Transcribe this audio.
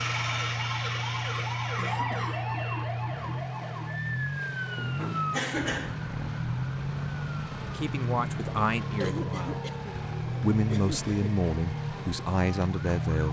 Keeping watch with eye and ear the while. Women mostly in mourning, whose eyes under their veil